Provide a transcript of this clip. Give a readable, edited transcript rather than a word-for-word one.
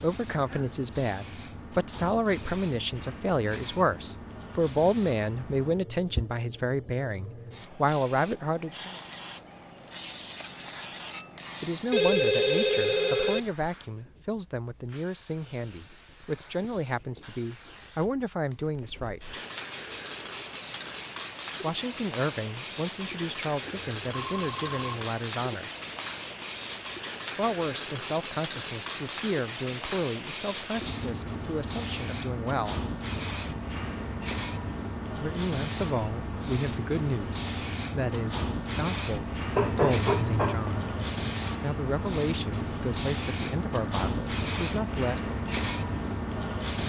Overconfidence is bad, but to tolerate premonitions of failure is worse. For a bold man may win attention by his very bearing, while a rabbit-hearted... It is no wonder that nature, abhorring a vacuum, fills them with the nearest thing handy, which generally happens to be, I wonder if I am doing this right. Washington Irving once introduced Charles Dickens at a dinner given in the latter's honor. Far worse than self-consciousness through fear of doing poorly is self-consciousness through assumption of doing well. Written last of all, we have the good news, that is, Gospel, told by St. John. Now the Revelation, though placed at the end of our Bible, is not the last book.